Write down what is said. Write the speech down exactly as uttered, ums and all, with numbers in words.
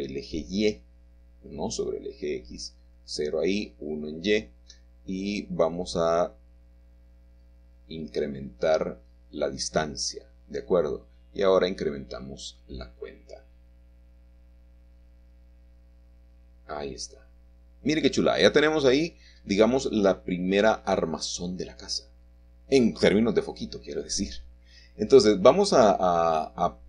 el eje Y, no sobre el eje X. cero ahí, uno en Y. Y vamos a incrementar la distancia, ¿de acuerdo? Y ahora incrementamos la cuenta. Ahí está. Mire qué chula. Ya tenemos ahí, digamos, la primera armazón de la casa. En términos de foquito, quiero decir. Entonces, vamos a, a, a